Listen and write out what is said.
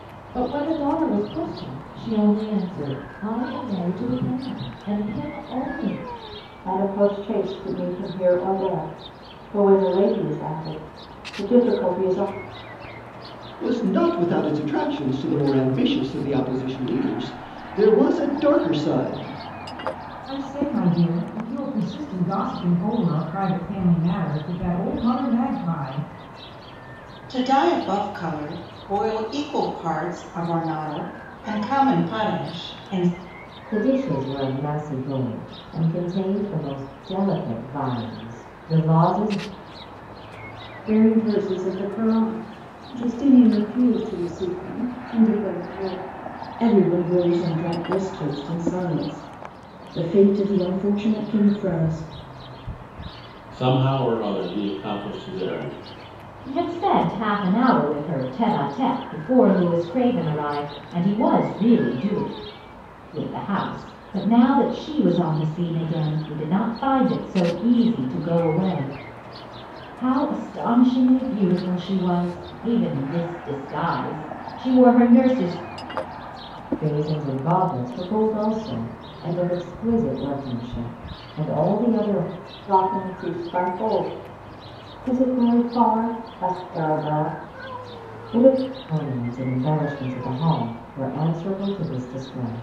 But when the daughter was questioned, she only answered, I am married to the king, and him only. Not a post-chaise could meet him here or there, for when the lady is added, the difficulty is up. Was not without its attractions to the more ambitious of the opposition leaders. There was a darker side. I say, my dear, if you will persist in gossiping over our private family matters with that old mother magpie. To dye a buff color, boil equal parts of arnotto and common potash, and the dishes were of massy gold and contained the most delicate vines. The vases bearing verses of the Quran. Justinian refused to receive them and declared war. Everyone rose and drank this toast in silence. The fate of the unfortunate King froze. Somehow or other he accomplished his errand. He had spent half an hour with her tete-a-tete before Louis Craven arrived, and he was really doomed with the house. But now that she was on the scene again, he did not find it so easy to go away. How astonishingly beautiful she was, even in this disguise. She wore her nurse's basins and goblets for gold also, and of exquisite workmanship, and all the other often increased by gold. Was it very far? Asked Arabella. What if ornaments and embellishments of the hall were answerable to this display?